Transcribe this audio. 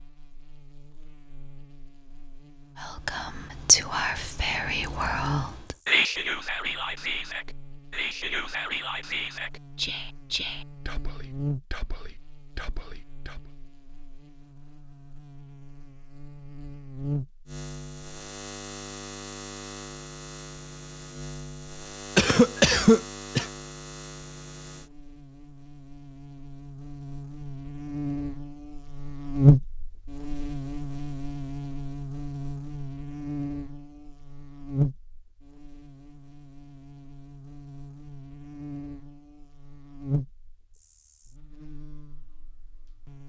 Welcome to our fairy world.